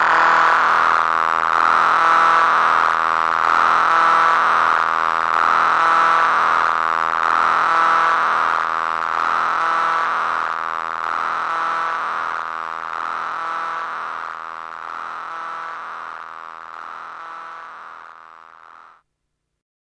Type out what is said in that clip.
(no speech)